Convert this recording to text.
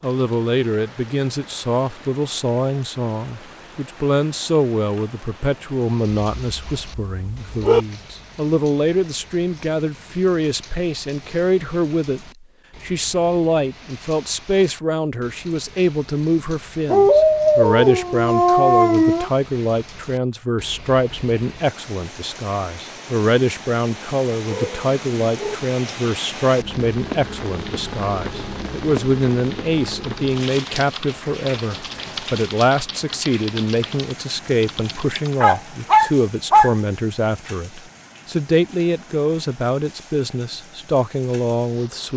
A little later it begins its soft little sawing song, which blends so well with the perpetual monotonous whispering of the reeds. A little later the stream gathered furious pace and carried her with it. She saw light and felt space round her. She was able to move her fins. A reddish-brown color with the tiger-like transverse stripes made an excellent disguise. A reddish-brown color with the tiger-like transverse stripes made an excellent disguise. It was within an ace of being made captive forever, but at last succeeded in making its escape and pushing off with 2 of its tormentors after it. Sedately it goes about its business, stalking along with